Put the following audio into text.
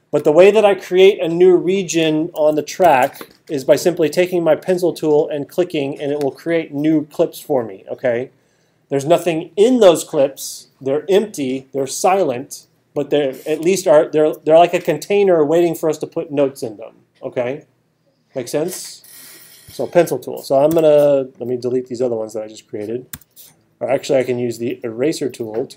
But the way that I create a new region on the track is by simply taking my pencil tool and clicking, and it will create new clips for me, okay? There's nothing in those clips. They're empty, they're silent, but they're like a container waiting for us to put notes in them, okay? Make sense? So pencil tool. So let me delete these other ones that I just created. Or actually I can use the eraser tool